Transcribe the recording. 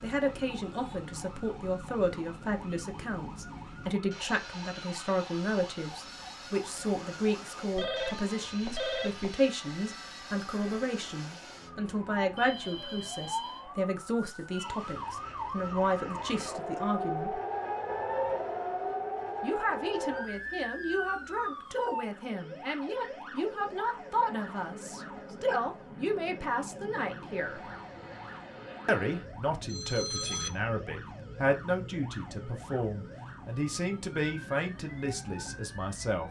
They had occasion often to support the authority of fabulous accounts, and to detract from that of historical narratives, which sought the Greeks called propositions, refutations, and corroboration, until by a gradual process they have exhausted these topics and arrive at the gist of the argument. You have eaten with him, you have drunk too with him, and yet you have not thought of us. Still, you may pass the night here. Harry, not interpreting in Arabic, had no duty to perform, and he seemed to be faint and listless as myself.